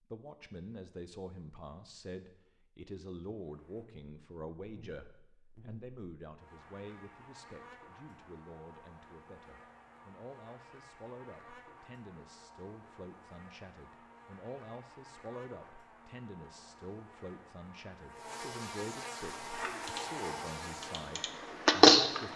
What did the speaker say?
The watchmen, as they saw him pass, said, "It is a lord walking for a wager," and they moved out of his way with the respect due to a lord and to a better. When all else is swallowed up, tenderness still floats unshattered. When all else is swallowed up, tenderness still floats unshattered. His embroidered stick, a sword by his side,